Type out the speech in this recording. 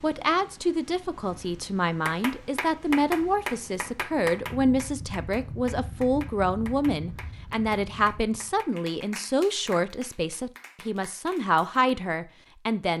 What adds to the difficulty to my mind is that the metamorphosis occurred when Mrs. Tebrick was a full-grown woman, and that it happened suddenly in so short a space of time he must somehow hide her, and then